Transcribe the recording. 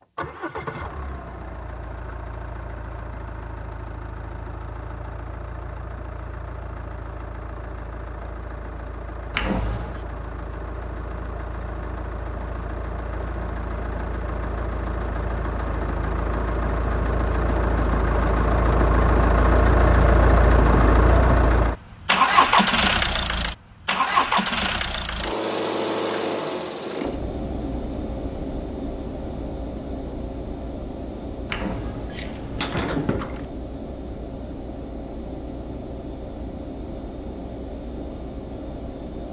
(no speech)